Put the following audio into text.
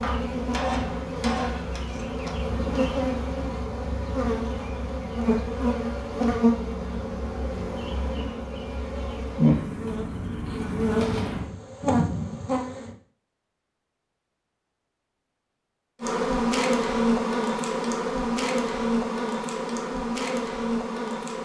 (no speech)